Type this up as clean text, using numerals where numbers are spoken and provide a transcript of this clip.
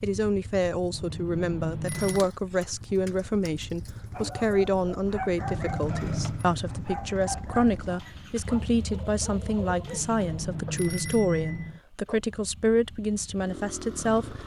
It is only fair also to remember that her work of rescue and reformation was carried on under great difficulties. Part of the picturesque chronicler is completed by something like the science of the true historian. The critical spirit begins to manifest itself